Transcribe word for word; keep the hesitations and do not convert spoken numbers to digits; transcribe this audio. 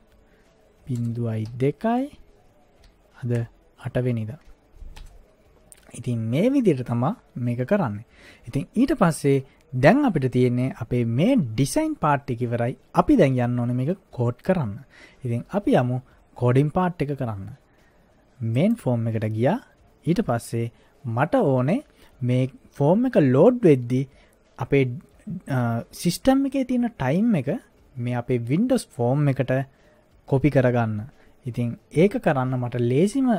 බිංදුවයි දෙකයි අද අට වෙනිදා. ඉතින් මේ විදිහට තමයි මේක කරන්නේ. ඉතින් ඊට පස්සේ දැන් අපිට තියෙන්නේ අපේ මේ ඩිසයින් පාර්ට් එක ඉවරයි. අපි දැන් යන්න ඕනේ මේක කෝඩ් කරන්න. ඉතින් අපි යමු කෝඩින් පාර්ට් එක කරන්න. මේන් ෆෝම් එකට ගියා. ඊට පස්සේ මට ඕනේ මේ ෆෝම් එක ලෝඩ් වෙද්දී අපේ සිස්ටම් එකේ තියෙන ටයිම් එක මේ අපේ Windows ෆෝම් එකට කොපි කරගන්න. ඉතින් ඒක කරන්න මට ලේසිම